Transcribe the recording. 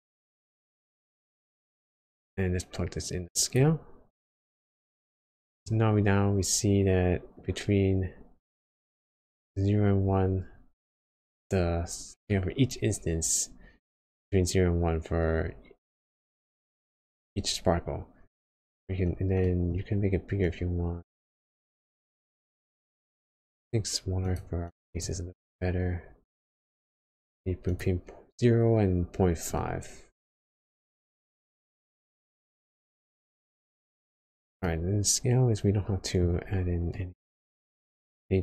And let's plug this in the scale. So now we see that between 0 and 1, the scale for each instance between 0 and 1 for each sparkle. And then you can make it bigger if you want. I think smaller for our case is a little better. Between 0 and 0.5. Alright, and the scale is we don't have to add in any